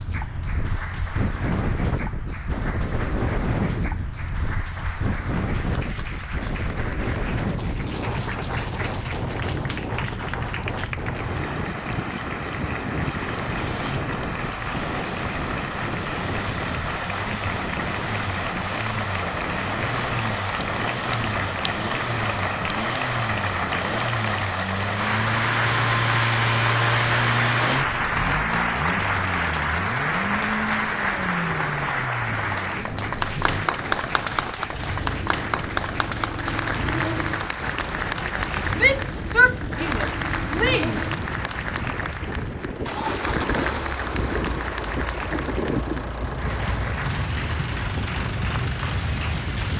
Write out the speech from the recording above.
(no speech)